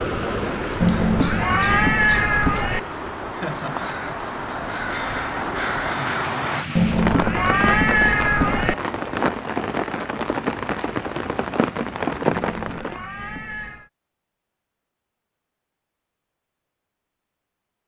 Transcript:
(no speech)